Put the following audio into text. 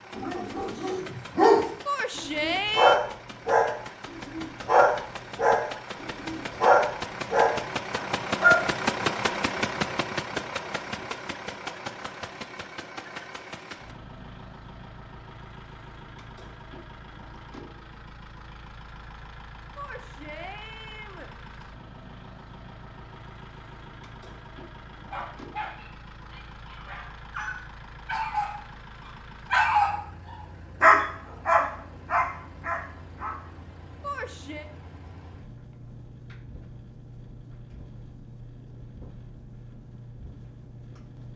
Poor Shane.